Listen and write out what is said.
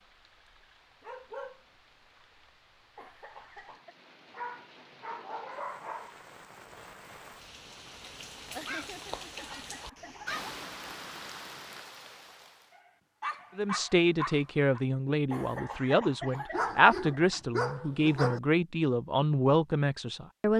Them stay to take care of the young lady while the three others went after Gristalin, who gave them a great deal of unwelcome exercise. There was